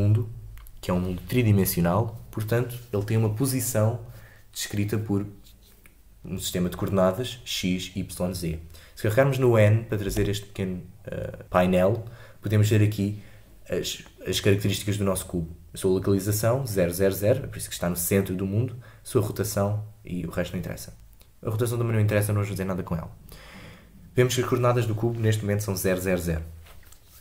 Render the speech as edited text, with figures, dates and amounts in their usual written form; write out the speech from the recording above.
mundo, que é um mundo tridimensional, portanto, ele tem uma posição descrita por um sistema de coordenadas x, y, z. Se carregarmos no N para trazer este pequeno painel, podemos ver aqui as características do nosso cubo. A sua localização, 0, 0, 0, é por isso que está no centro do mundo, a sua rotação e o resto não interessa. A rotação também não interessa, não vamos fazer nada com ela. Vemos que as coordenadas do cubo neste momento são 0, 0, 0.